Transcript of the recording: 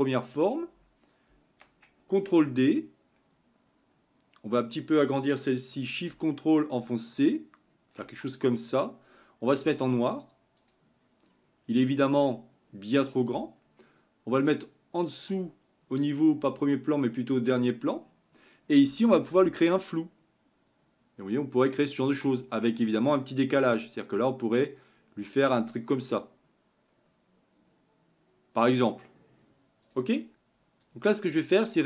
première forme. CTRL D. On va un petit peu agrandir celle-ci. Shift CTRL enfonce C. Faire quelque chose comme ça. On va se mettre en noir. Il est évidemment bien trop grand. On va le mettre en dessous, au niveau, pas premier plan, mais plutôt dernier plan. Et ici, on va pouvoir lui créer un flou. Et vous voyez, on pourrait créer ce genre de choses, avec évidemment un petit décalage. C'est-à-dire que là, on pourrait lui faire un truc comme ça. Par exemple. OK ? Donc là, ce que je vais faire, c'est